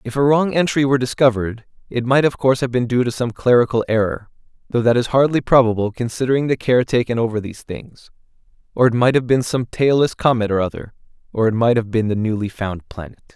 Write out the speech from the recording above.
If a wrong entry were discovered, it might of course have been due to some clerical error, though that is hardly probable considering the care taken over these things. Or it might have been some tailless comet or other, or it might have been the newly found planet.